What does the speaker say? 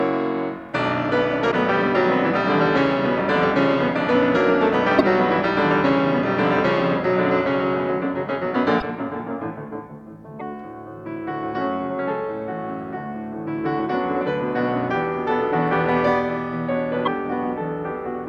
(no speech)